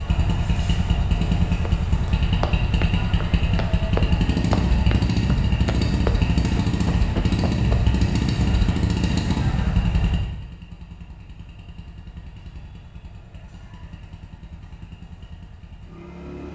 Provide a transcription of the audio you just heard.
(no speech)